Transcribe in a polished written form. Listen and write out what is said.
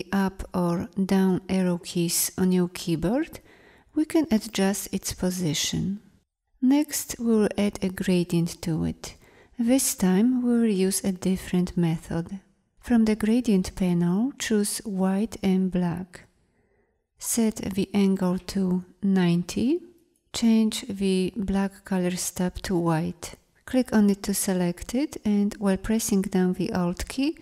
up or down arrow keys on your keyboard, we can adjust its position. Next, we will add a gradient to it. This time we will use a different method. From the gradient panel, choose white and black. Set the angle to 90. Change the black color stub to white. Click on it to select it, and while pressing down the Alt key,